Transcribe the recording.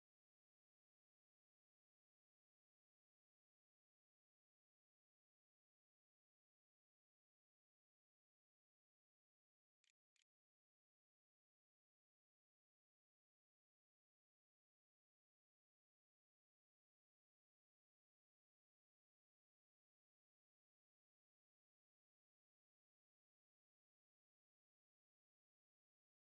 (no speech)